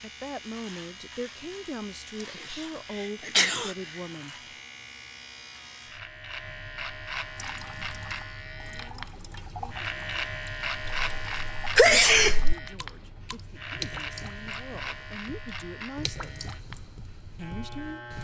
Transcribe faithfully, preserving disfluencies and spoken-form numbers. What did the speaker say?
At that moment, there came down the street a poor old flat-footed woman. Dear George, it's the easiest thing in the world, and you could do it nicely. Henry's turn?